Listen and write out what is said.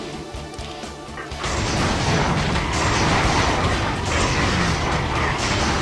(no speech)